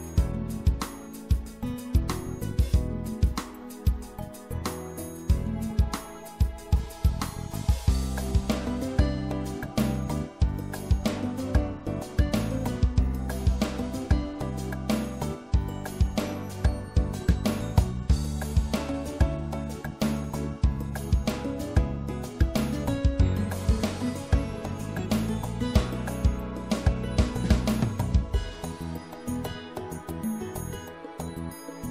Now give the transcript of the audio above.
(no speech)